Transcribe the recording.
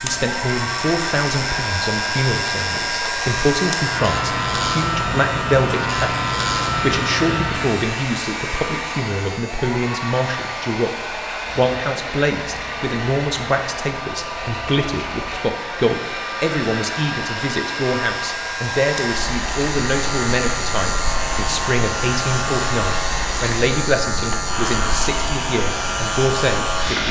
He spent more than £4,000 on funeral ceremonies, importing from France a huge black velvet coach, which had shortly before been used at the public funeral of Napoleon's Marshal, Duroc, while the house blazed with enormous wax tapers and glittered with cloth gold. Everyone was eager to visit Gore House, and there they received all the notable men of the time in the spring of 1849, when Lady Blessington was in her 60th year and D'Orsay 50.